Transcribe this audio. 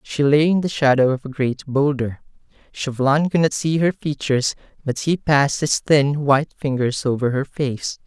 She lay in the shadow of a great boulder. Chauvelin could not see her features, but he passed his thin, white fingers over her face.